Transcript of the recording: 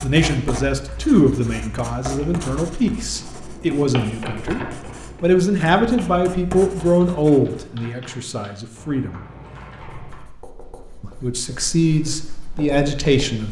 The nation possessed two of the main causes of internal peace. It was a new country, but it was inhabited by a people grown old in the exercise of freedom, which succeeds the agitation of